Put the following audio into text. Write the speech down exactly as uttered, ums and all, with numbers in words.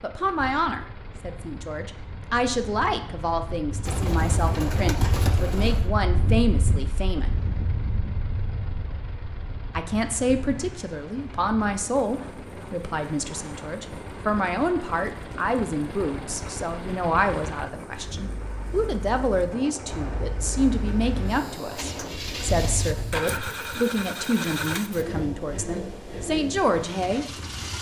"But 'pon my honor," said Saint George, "I should like, of all things, to see myself in print. It would make one famously famous." "I can't say particularly, upon my soul," replied Mister Saint George. "For my own part, I was in boots, so you know I was out of the question." "Who the devil are these two that seem to be making up to us?" said Sir Philip, looking at two gentlemen who were coming towards them. "Saint George, hey?"